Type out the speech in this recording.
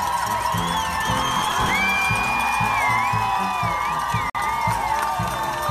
(no speech)